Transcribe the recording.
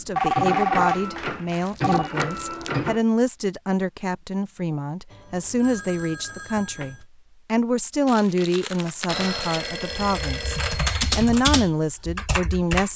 of the able-bodied male immigrants had enlisted under Captain Fremont as soon as they reached the country, and were still on duty in the southern part of the province, and the non-enlisted were deemed necessary